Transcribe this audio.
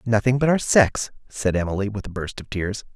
"Nothing but our sex," said Emily with a burst of tears.